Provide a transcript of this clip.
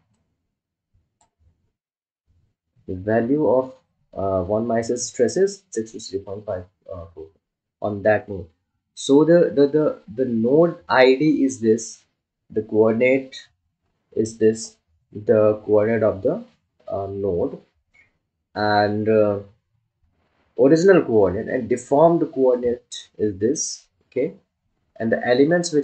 The value of 1 minus stress is 6 to 3.54 on that node. So the node ID is this, the coordinate is this, the coordinate of the node, and original coordinate and deformed coordinate is this, okay, and the elements which